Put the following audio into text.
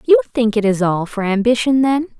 You think it is all for ambition, then?